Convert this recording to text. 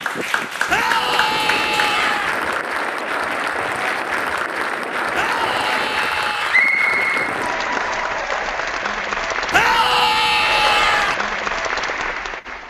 (no speech)